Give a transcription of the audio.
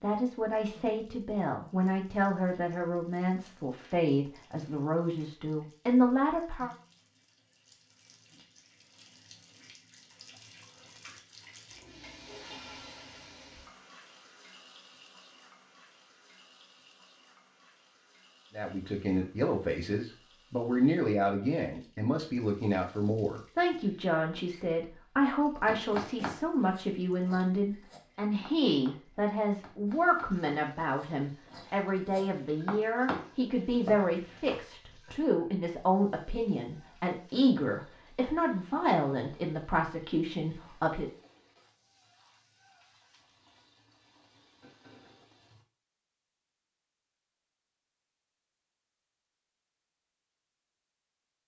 That is what I say to Belle when I tell her that her romance will fade as the roses do. In the latter part that we took in at Yellow Faces, but we're nearly out again and must be looking out for more. Thank you, John, she said. I hope I shall see so much of you in London. And he that has workmen about him every day of the year, he could be very fixed, too, in his own opinion, and eager, if not violent, in the prosecution of his